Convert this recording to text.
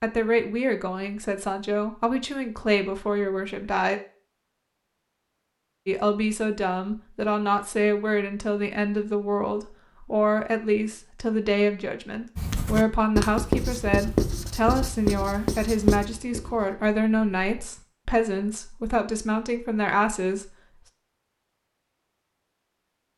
At the rate we are going, said Sancho, I'll be chewing clay before your worship dies. I'll be so dumb that I'll not say a word until the end of the world, or, at least, till the day of judgment. Whereupon the housekeeper said, Tell us, Signor, at his Majesty's court are there no knights, peasants, without dismounting from their asses,